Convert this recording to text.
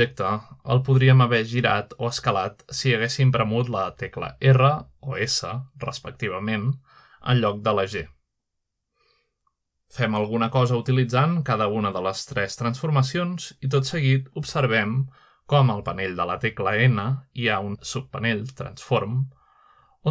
el podríem haver girat o escalat si haguéssim premut la tecla R o S, respectivament, en lloc de la G. Fem alguna cosa utilitzant cada una de les tres transformacions i tot seguit observem com al panell de la tecla N hi ha un subpanell Transform